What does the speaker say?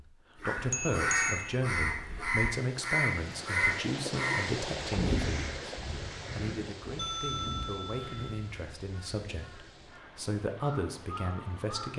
Dr. Hertz of Germany made some experiments in producing and detecting UFOs, and he did a great deal to awaken an interest in the subject, so that others began investigating